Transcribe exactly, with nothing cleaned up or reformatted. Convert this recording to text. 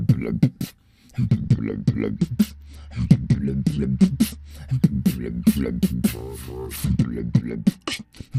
(no speech)